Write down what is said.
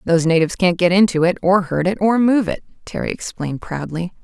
Those natives can't get into it or hurt it or move it, Terry explained proudly.